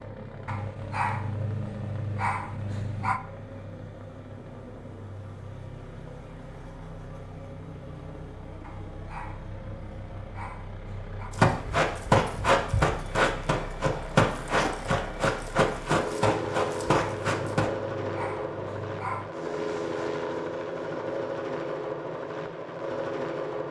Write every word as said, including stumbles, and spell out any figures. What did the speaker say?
(no speech)